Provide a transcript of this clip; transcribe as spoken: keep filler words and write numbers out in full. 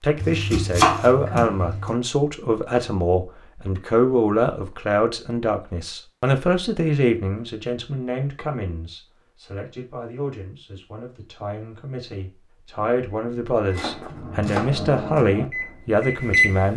"Take this," she said, "O Alma, consort of Atamor, and co-ruler of clouds and darkness." On the first of these evenings, a gentleman named Cummins, selected by the audience as one of the tying committee, tied one of the brothers, and a Mister Hully, the other committee man,